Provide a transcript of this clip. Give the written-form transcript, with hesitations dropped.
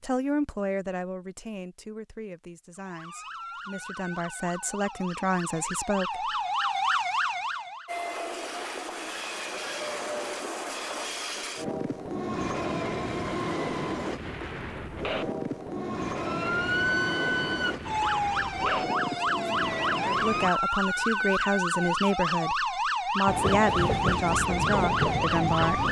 Tell your employer that I will retain 2 or 3 of these designs, Mr. Dunbar said, selecting the drawings as he spoke. Lookout upon the 2 great houses in his neighborhood, Maudsley Abbey and Jocelyn's Rock, the Dunbar